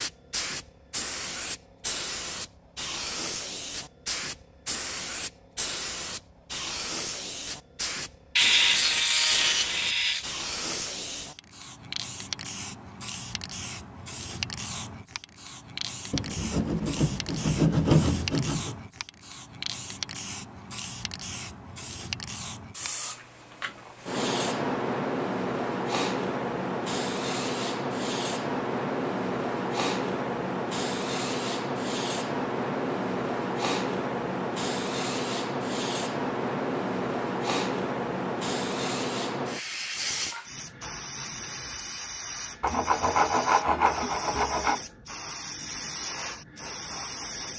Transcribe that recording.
(no speech)